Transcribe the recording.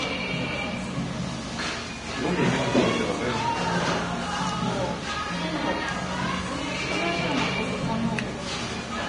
(no speech)